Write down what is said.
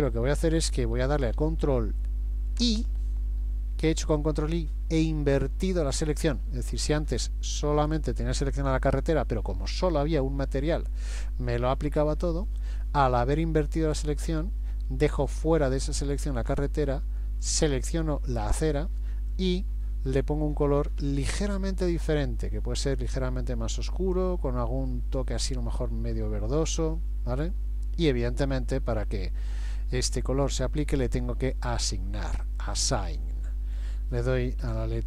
Lo que voy a hacer es que voy a darle a control I. ¿Qué he hecho con control I? He invertido la selección. Es decir, si antes solamente tenía seleccionada la carretera, pero como solo había un material, me lo aplicaba todo, al haber invertido la selección, dejo fuera de esa selección la carretera, selecciono la acera y le pongo un color ligeramente diferente, que puede ser ligeramente más oscuro, con algún toque así a lo mejor medio verdoso, ¿vale? Y evidentemente para que este color se aplique le tengo que asignar, assign. Le doy a la letra